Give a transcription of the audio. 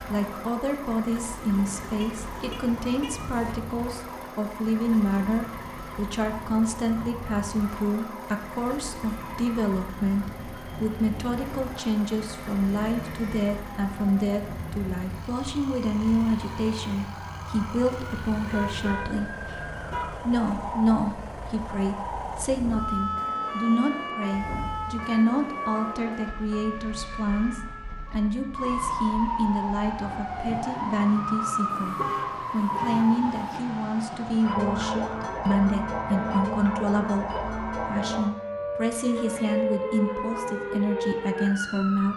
Like other bodies in space, it contains particles of living matter which are constantly passing through a course of development with methodical changes from life to death and from death to life. Flushing with a new agitation, he built upon her sharply. No, he prayed. Say nothing. Do not pray. You cannot alter the Creator's plans, and you place him in the light of a petty vanity seeker when claiming that he wants to be worshipped, commanded in uncontrollable passion, pressing his hand with impulsive energy against her mouth.